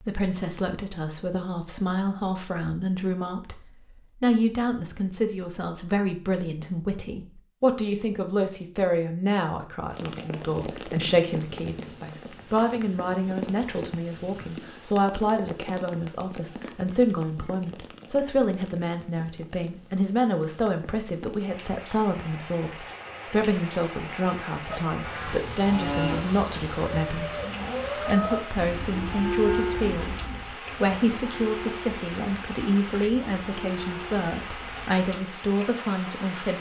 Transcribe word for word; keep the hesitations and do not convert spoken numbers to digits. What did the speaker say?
The princess looked at us with a half smile, half frown, and remarked, "Now you doubtless consider yourselves very brilliant and witty." "What do you think of Lothario now?" I cried, locking the door, and shaking the key in his face. "Driving and riding are as natural to me as walking, so I applied at a cab owner's office, and soon got employment." So thrilling had the man's narrative been, and his manner was so impressive, that we had sat silent and absorbed. Webber himself was drunk half the time, but Stangerson was not to be caught napping, and took post in Saint George's Fields, where he secured the city and could easily, as occasion served, either restore the fight or finish